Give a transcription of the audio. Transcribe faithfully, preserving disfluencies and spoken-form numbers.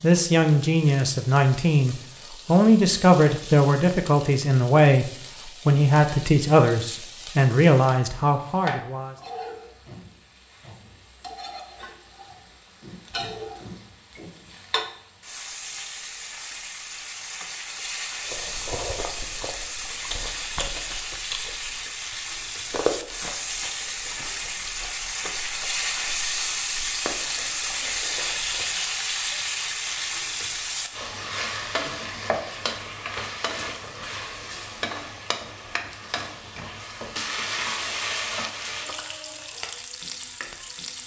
This young genius of nineteen only discovered there were difficulties in the way when he had to teach others, and realized how hard it was.